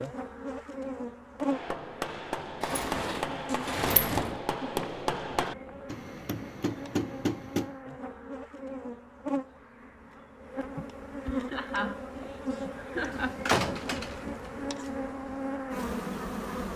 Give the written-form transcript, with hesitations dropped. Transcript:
(no speech)